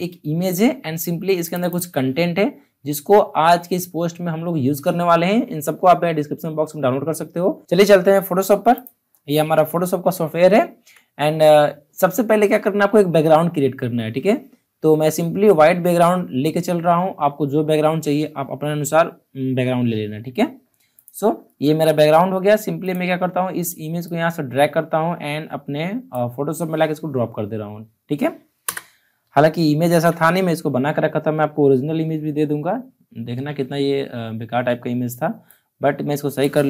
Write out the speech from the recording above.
एक इमेज है and simply इसके अंदर कुछ कंटेंट है जिसको आज के इस पोस्ट में हम लोग यूज करने वाले हैं। इन सबको आप डिस्क्रिप्शन बॉक्स में डाउनलोड कर सकते हो। चलिए चलते हैं फोटोशॉप पर। ये हमारा फोटोशॉप का सॉफ्टवेयर है एंड सबसे पहले क्या करना है, आपको एक बैकग्राउंड क्रिएट करना है। ठीक है, तो मैं सिंपली व्हाइट बैकग्राउंड लेके चल रहा हूँ। आपको जो बैकग्राउंड चाहिए आप अपने अनुसार बैकग्राउंड ले लेना। ठीक है, सो ये मेरा बैकग्राउंड हो गया। सिंपली मैं क्या करता हूँ, इस इमेज को यहाँ से ड्रैग करता हूँ एंड अपने फोटोशॉप में लाके इसको ड्रॉप कर दे रहा हूँ। ठीक है, हालांकि इमेज ऐसा था नहीं, मैं इसको बना कर रखा था। मैं आपको ओरिजिनल इमेज भी दे दूंगा, देखना कितना ये बेकार टाइप का इमेज था, बट मैं इसको सही कर